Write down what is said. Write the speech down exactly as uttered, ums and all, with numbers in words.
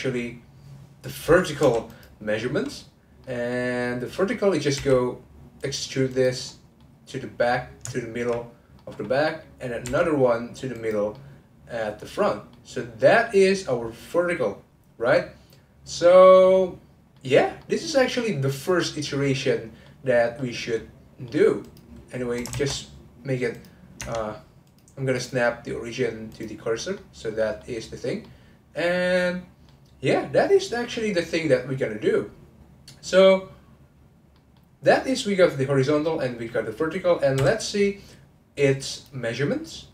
actually the vertical measurements, and the vertical, you just go extrude this to the back, to the middle of the back, and another one to the middle at the front. So that is our vertical, right? So yeah, this is actually the first iteration that we should do. Anyway, just make it, uh, I'm gonna snap the origin to the cursor, so that is the thing. And yeah, that is actually the thing that we're gonna do. So that is, we got the horizontal and we got the vertical, and let's see its measurements.